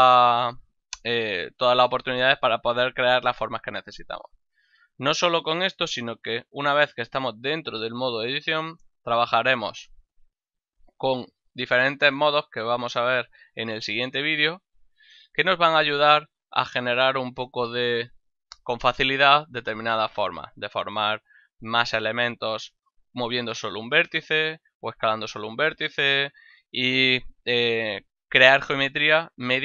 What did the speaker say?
todas las oportunidades para poder crear las formas que necesitamos. No solo con esto, sino que una vez que estamos dentro del modo edición, trabajaremos con diferentes modos que vamos a ver en el siguiente vídeo, que nos van a ayudar a generar un poco con facilidad determinadas formas, de formar más elementos moviendo solo un vértice o escalando solo un vértice y crear geometría